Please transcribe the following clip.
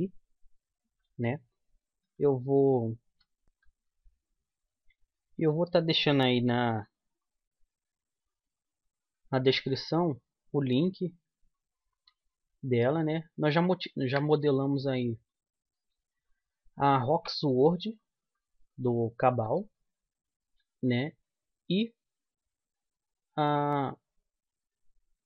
né? Eu vou estar deixando aí na descrição o link dela, né? Nós já modelamos aí a Rocksword do Cabal, né? E